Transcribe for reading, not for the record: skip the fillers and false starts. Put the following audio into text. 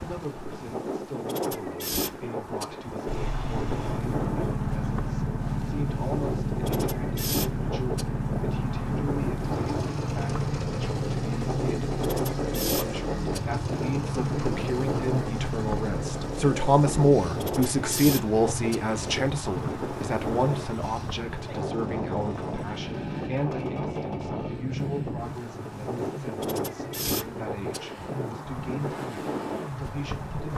Another prison, still more being brought to his aid for the presence, seemed almost in a transport of joy that he tenderly anticipated the fact that as the means of procuring him eternal rest. Sir Thomas More, who succeeded Wolsey as Chancellor, is at once an object deserving our compassion and an instance of the usual progress of men's sentiments during that age, was to gain time until he should